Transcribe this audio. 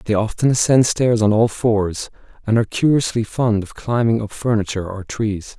They often ascend stairs on all fours and are curiously fond of climbing up furniture or trees.